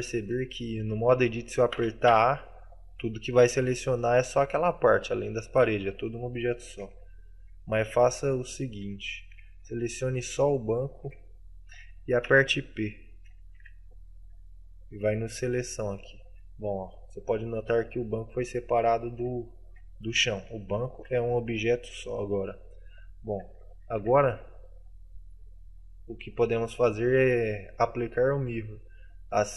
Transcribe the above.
perceber que no modo edit, se eu apertar A, tudo que vai selecionar é só aquela parte, além das paredes, é tudo um objeto só. Mas faça o seguinte, selecione só o banco e aperte P. E vai no seleção aqui. Bom, ó, você pode notar que o banco foi separado do chão. O banco é um objeto só agora. Bom, agora o que podemos fazer é aplicar o mirror. Assim,